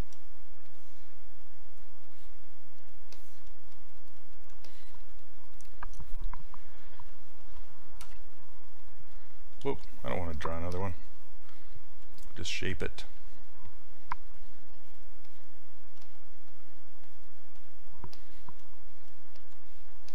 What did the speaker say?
Whoop, I don't want to draw another one. Just shape it.